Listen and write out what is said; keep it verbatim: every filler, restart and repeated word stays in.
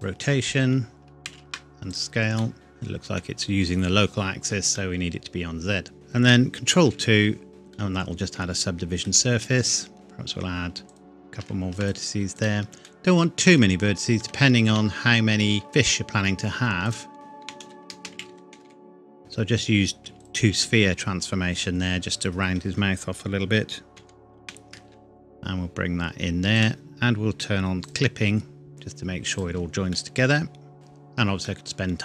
rotation and scale. It looks like it's using the local axis, so we need it to be on Z. And then control two, and that will just add a subdivision surface. Perhaps we'll add a couple more vertices there. Don't want too many vertices, depending on how many fish you're planning to have. So I just used two sphere transformation there just to round his mouth off a little bit. And we'll bring that in there, and we'll turn on clipping just to make sure it all joins together. And obviously I could spend